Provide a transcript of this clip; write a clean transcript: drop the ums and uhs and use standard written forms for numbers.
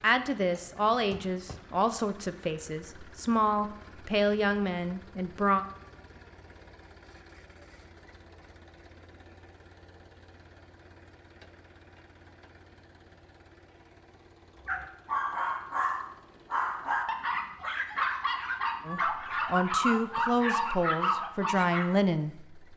Add to this all ages, all sorts of faces, small, pale young men, and on 2 clothes poles for drying linen.